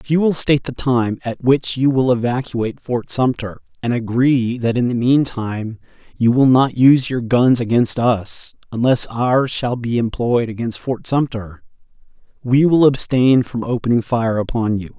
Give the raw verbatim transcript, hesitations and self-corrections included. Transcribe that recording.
You will state the time at which you will evacuate Fort Sumter and agree that in the meantime you will not use your guns against us unless ours shall be employed against Fort Sumter. We will abstain from opening fire upon you.